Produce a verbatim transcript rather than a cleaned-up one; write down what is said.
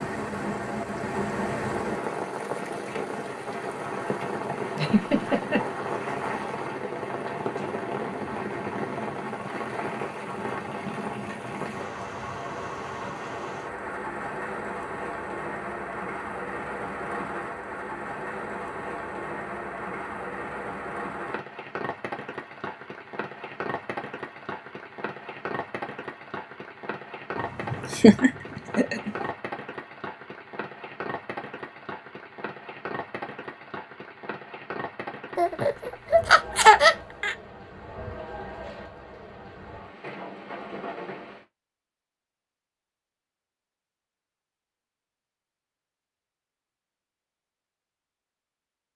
(no speech)